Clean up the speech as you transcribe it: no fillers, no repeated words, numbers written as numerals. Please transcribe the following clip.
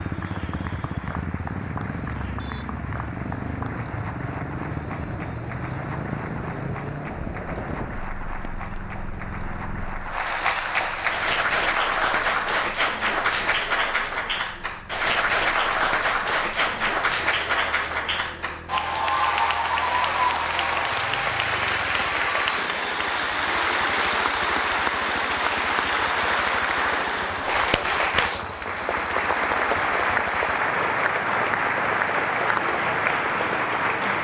(no speech)